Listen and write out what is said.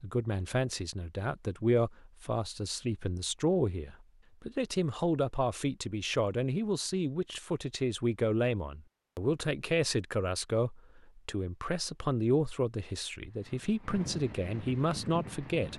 The good man fancies, no doubt, that we are fast asleep in the straw here. But let him hold up our feet to be shod, and he will see which foot it is we go lame on. We'll take care, said Carrasco, to impress upon the author of the history that if he prints it again, he must not forget